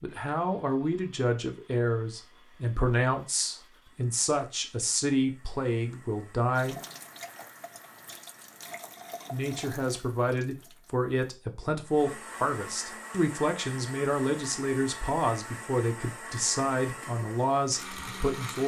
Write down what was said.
But how are we to judge of heirs and pronounce in such a city plague will die? Nature has provided for it a plentiful harvest. Reflections made our legislators pause before they could decide on the laws put in force.